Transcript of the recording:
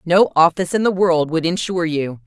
No office in the world would insure you.